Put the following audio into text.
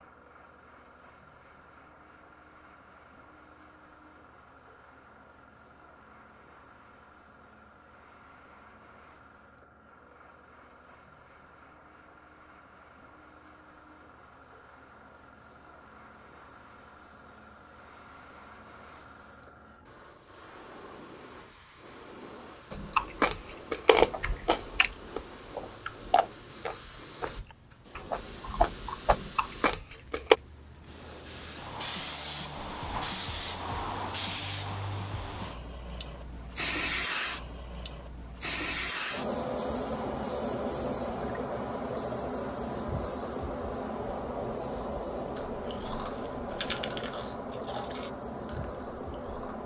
(no speech)